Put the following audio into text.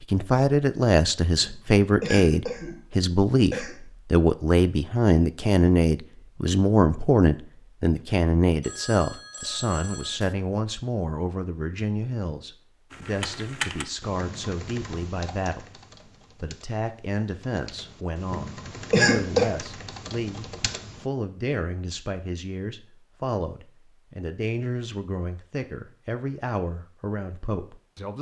He confided at last to his favorite aide his belief that what lay behind the cannonade was more important than the cannonade itself. The sun was setting once more over the Virginia hills, destined to be scarred so deeply by battle. But attack and defense went on. Nevertheless, Lee, full of daring despite his years, followed, and the dangers were growing thicker every hour around Pope.